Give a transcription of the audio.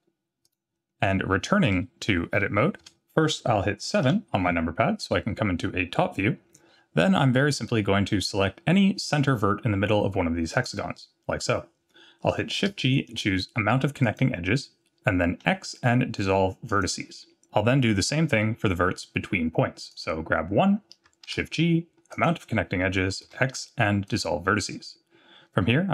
And returning to edit mode, first I'll hit 7 on my number pad so I can come into a top view. Then I'm very simply going to select any center vert in the middle of one of these hexagons, like so. I'll hit Shift-G and choose Amount of Connecting Edges, and then X and Dissolve Vertices. I'll then do the same thing for the verts between points. So grab 1, Shift-G, Amount of Connecting Edges, X, and Dissolve Vertices. From here,